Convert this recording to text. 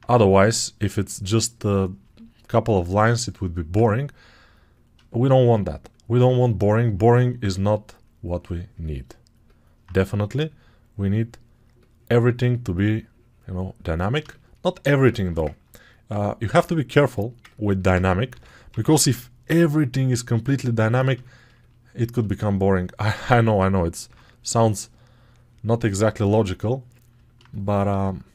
Otherwise, if it's just a couple of lines, it would be boring. We don't want that. We don't want boring. Boring is not what we need. Definitely, we need everything to be, you know, dynamic. Not everything though. You have to be careful with dynamic, because if everything is completely dynamic, it could become boring. I know, it sounds not exactly logical, but